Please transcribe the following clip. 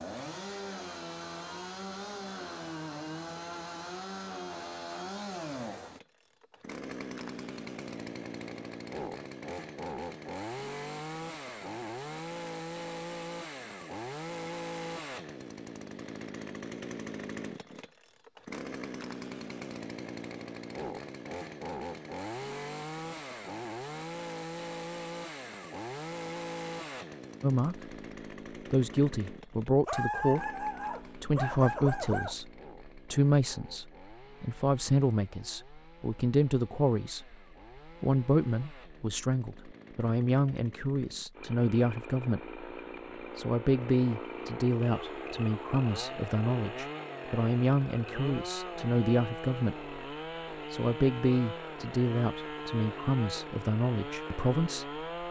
Omar, those guilty were brought to the court, 25 earth tillers, 2 masons, and 5 sandal makers were condemned to the quarries. 1 boatman was strangled. But I am young and curious to know the art of government, so I beg thee to deal out to me crumbs of thy knowledge. But I am young and curious to know the art of government, so I beg thee to deal out to me crumbs of thy knowledge. The province